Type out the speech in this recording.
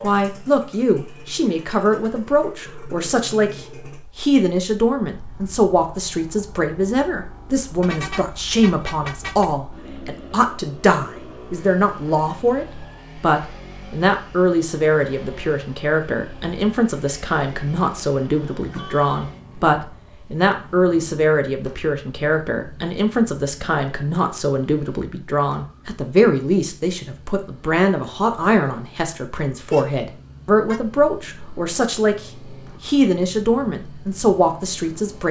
Why, look you, she may cover it with a brooch, or such like heathenish adornment, and so walk the streets as brave as ever. This woman has brought shame upon us all, and ought to die. Is there not law for it? But in that early severity of the Puritan character, an inference of this kind could not so indubitably be drawn. At the very least, they should have put the brand of a hot iron on Hester Prynne's forehead, cover it with a brooch, or such like heathenish adornment, and so walk the streets as brave.